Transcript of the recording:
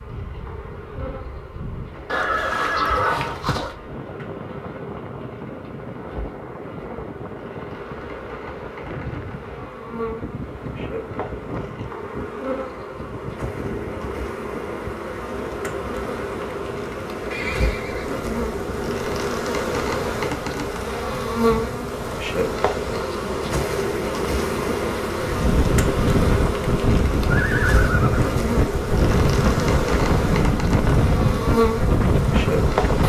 (no speech)